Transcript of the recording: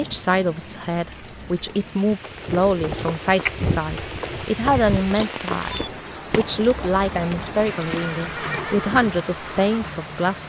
each side of its head, which it moved slowly from side to side. It had an immense eye, which looked like an spherical window, with hundreds of panes of glass